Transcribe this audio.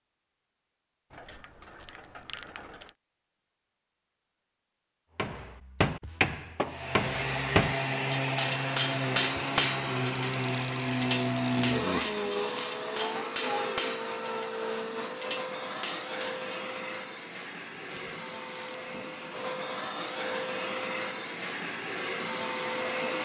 (no speech)